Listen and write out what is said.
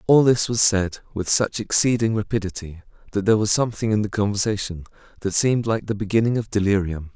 All this was said with such exceeding rapidity that there was something in the conversation that seemed like the beginning of delirium.